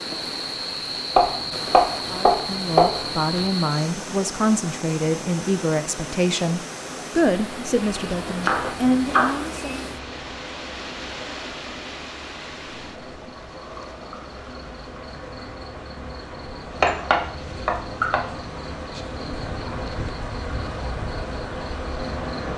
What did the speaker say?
Look, body and mind, was concentrated in eager expectation. "Good," said Mr. Bethany. "And